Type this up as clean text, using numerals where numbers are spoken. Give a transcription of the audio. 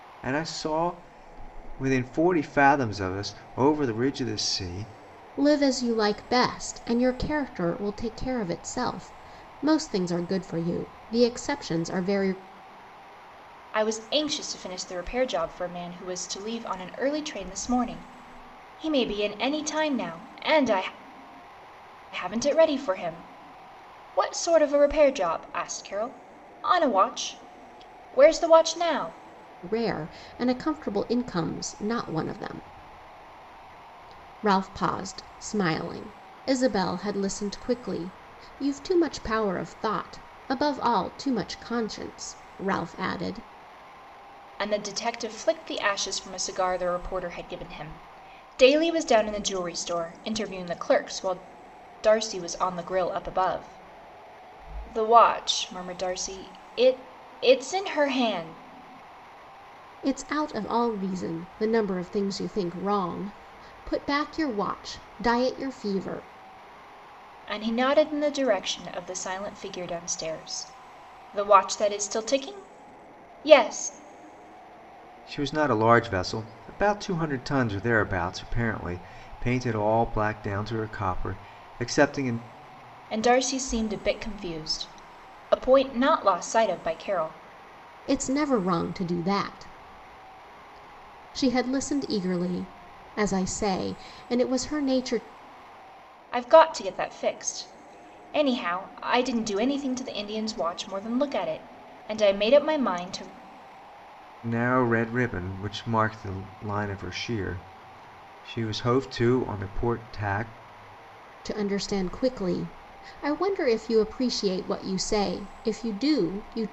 and I saw, within 40 fathoms of us, over the ridge of the sea. Live as you like best, and your character will take care of itself. Most things are good for you. The exceptions are very... I was anxious to finish the repair job for a man who was to leave on an early train this morning. He may be in any time now, and I haven't it ready for him. What sort of a repair job? Asked Carol. On a watch. Where's the watch now? Rare, and a comfortable income's not one of them. Ralph paused, smiling. Isabel had listened quickly. You've too much power of thought. Above all, too much conscience, Ralph added. And the detective flicked the ashes from a cigar the reporter had given him. Daly was down in the jewelry store, interviewing the clerks, while Darcy was on the grill up above. The watch, murmured Darcy. It's in her hand. It's out of all reason, the number of things you think wrong. Put back your watch, diet your fever. And he nodded in the direction of the silent figure downstairs. The watch that is still ticking? Yes. She was not a large vessel, about 200 tons or thereabouts, apparently, painted all black down to her copper, excepting in... And Darcy seemed a bit confused, a point not lost sight of by Carol. It's never wrong to do that. She had listened eagerly, as I say, and it was her nature... I've got to get that fixed. Anyhow, I didn't do anything to the Indian's watch more than look at it, and I made up my mind to... Narrow red ribbon which marked the line of her sheer. She was hove to on the port tack. To understand quickly. I wonder if you appreciate what you say. If you do, you